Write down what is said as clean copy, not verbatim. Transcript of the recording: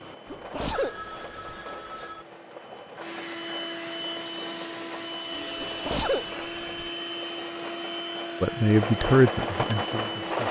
What may have deterred them and filled his